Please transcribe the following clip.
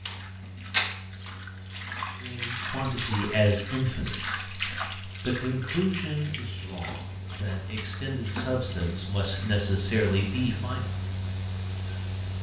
quantity as infinite. The conclusion is wrong that extended substance must necessarily be finite.